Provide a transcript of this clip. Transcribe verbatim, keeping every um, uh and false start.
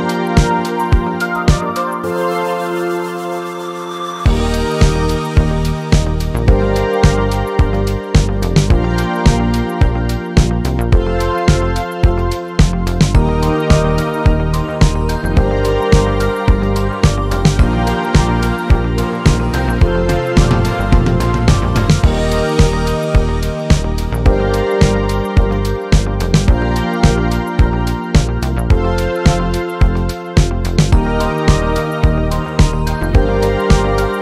(no speech)